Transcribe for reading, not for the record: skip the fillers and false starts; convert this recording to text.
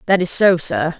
That is so, sir.